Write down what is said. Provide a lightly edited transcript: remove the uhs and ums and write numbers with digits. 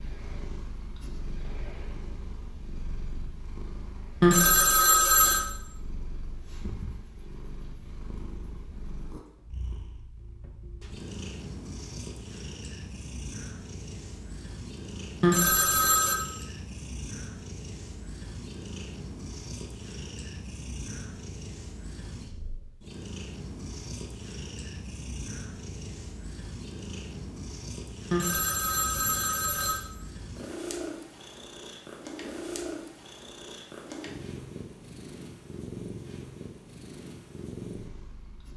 (no speech)